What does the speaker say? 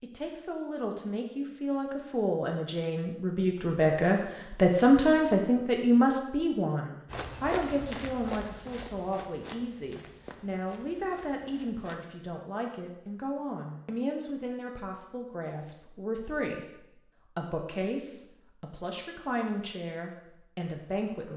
"It takes so little to make you feel like a fool, Emma Jane," rebuked Rebecca, "that sometimes I think that you must be one. I don't get to feeling like a fool so awfully easy. Now, leave out that eating part if you don't like it, and go on." The premiums within their possible grasp were 3: a bookcase, a plush reclining chair, and a banquet